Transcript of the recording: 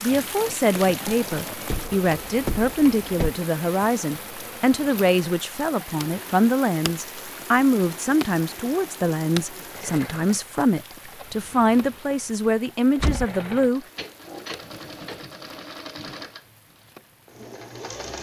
The aforesaid white paper, erected perpendicular to the horizon and to the rays which fell upon it from the lens, I moved sometimes towards the lens, sometimes from it, to find the places where the images of the blue